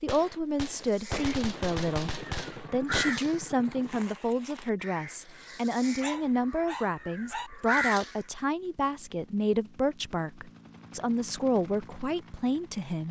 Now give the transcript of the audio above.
The old woman stood thinking for a little. Then she drew something from the folds of her dress, and undoing a number of wrappings, brought out a tiny basket made of birch bark. The words on the scroll were quite plain to him.